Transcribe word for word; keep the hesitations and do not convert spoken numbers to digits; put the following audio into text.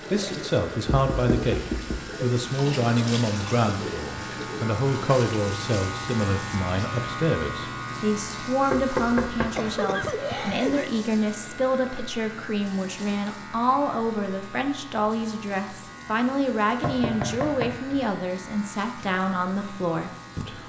This itself is hard by the gate, with a small dining room on the ground floor, and a whole corridor of cells similar to mine upstairs. They swarmed upon the pantry shelves, and in their eagerness spilled a pitcher of cream which ran all over the French dolly's dress. Finally Raggedy Ann drew away from the others and sat down on the floor.